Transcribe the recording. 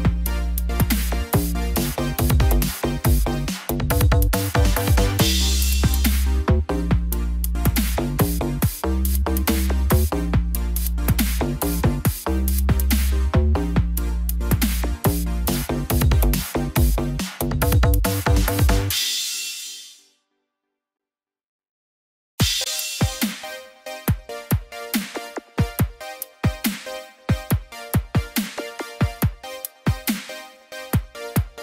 (no speech)